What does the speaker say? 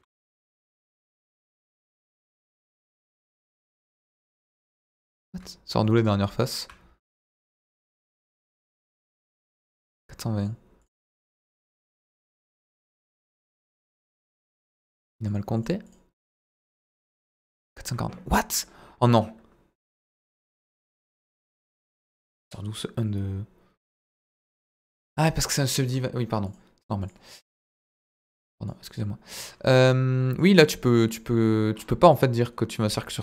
Sors d'où les dernières faces? 420. Il a mal compté? 440. What? Oh non! Sors d'où ce 1 de... Ah, parce que c'est un subdiv... Oui, pardon. Normal. Pardon, excusez-moi. Oui, là, tu peux pas en fait dire que tu m'as cercle sur